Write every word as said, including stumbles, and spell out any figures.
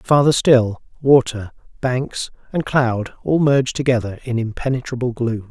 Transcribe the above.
Farther still, water, banks, and cloud all merge together in impenetrable gloom.